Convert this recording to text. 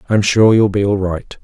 I'm sure you'll be all right.